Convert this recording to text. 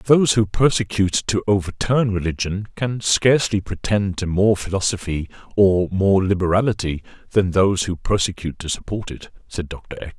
Those who persecute to overturn religion can scarcely pretend to more philosophy or more liberality than those who persecute to support it, said Dr. Eck.